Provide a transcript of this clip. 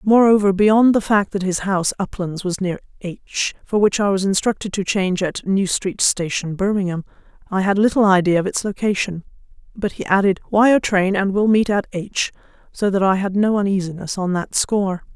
Moreover, beyond the fact that his house, Uplands, was near H, for which I was instructed to change at New Street Station, Birmingham, I had little idea of its location. But he added, "Wire train and we'll meet at H," so that I had no uneasiness on that score.